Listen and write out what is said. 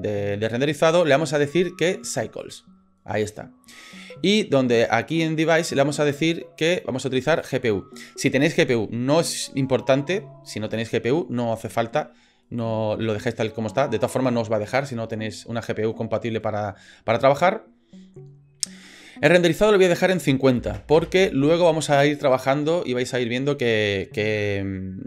de renderizado, le vamos a decir que cycles. Ahí está. Y donde aquí en device le vamos a decir que vamos a utilizar GPU. Si tenéis GPU no es importante, si no tenéis GPU no hace falta, no lo dejéis tal como está. De todas formas no os va a dejar si no tenéis una GPU compatible para trabajar. El renderizado lo voy a dejar en 50 porque luego vamos a ir trabajando y vais a ir viendo que